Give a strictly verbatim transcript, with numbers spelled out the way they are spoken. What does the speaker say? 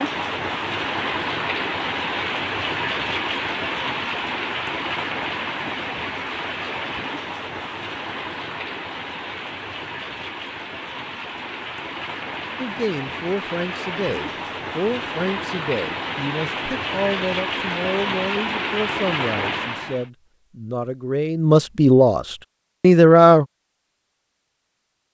To gain four francs a day, four francs a day! You must pick all that up to morrow morning before sunrise," she said. "Not a grain must be lost. There are